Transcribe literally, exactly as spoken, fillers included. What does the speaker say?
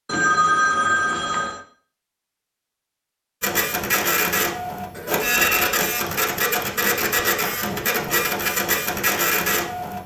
(no speech)